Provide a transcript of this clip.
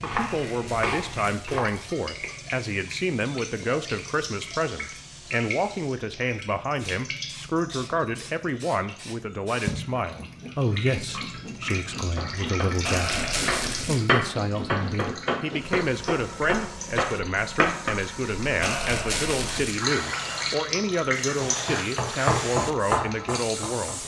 The people were by this time pouring forth, as he had seen them with the ghost of Christmas present, and walking with his hands behind him, Scrooge regarded every one with a delighted smile. "Oh, yes," she exclaimed with a little gasp. "Oh, yes, I ought indeed." He became as good a friend, as good a master, and as good a man as the good old city knew, or any other good old city, town, or borough in the good old world.